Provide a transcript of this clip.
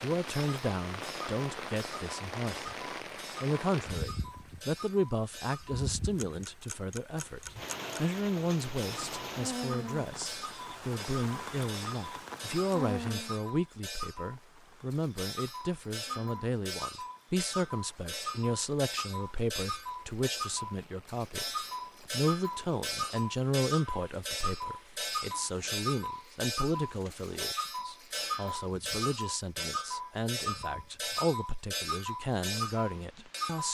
you are turned down, don't get disheartened. On the contrary, let the rebuff act as a stimulant to further effort. Measuring one's waist as for a dress will bring ill luck. If you are writing for a weekly paper, remember it differs from a daily one. Be circumspect in your selection of a paper to which to submit your copy. Know the tone and general import of the paper, its social leanings and political affiliations, also its religious sentiments, and, in fact, all the particulars you can regarding it.